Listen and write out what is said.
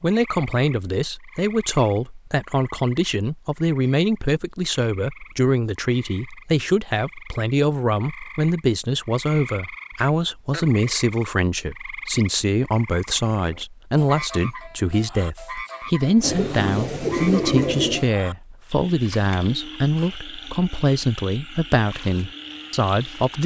When they complained of this, they were told that on condition of their remaining perfectly sober during the treaty, they should have plenty of rum when the business was over. Ours was a mere civil friendship, sincere on both sides, and lasted to his death. He then sat down in the teacher's chair, folded his arms, and looked complacently about him. Side of